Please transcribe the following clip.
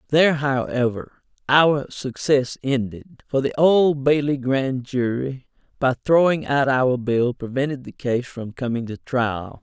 There, however, our success ended, for the Old Bailey grand jury, by throwing out our bill, prevented the case from coming to trial.